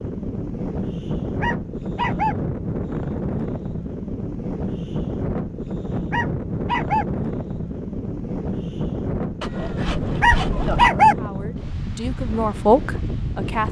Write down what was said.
Howard, Duke of Norfolk, a Catholic